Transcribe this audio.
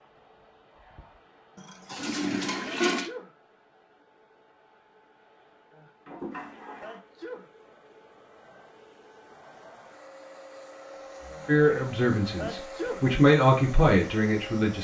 Observances, which might occupy it during its religious